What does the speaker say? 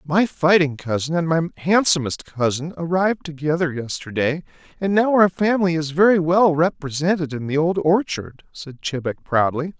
My fighting cousin and my handsomest cousin arrived together yesterday, and now our family is very well represented in the old orchard," said Chebec proudly.